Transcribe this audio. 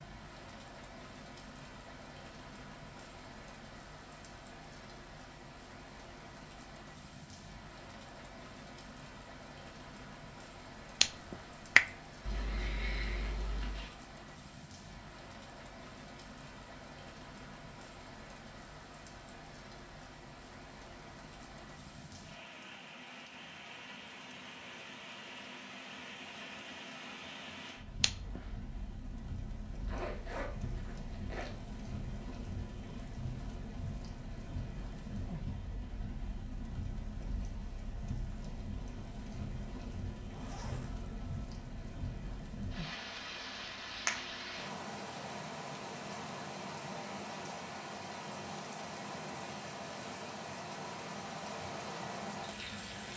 (no speech)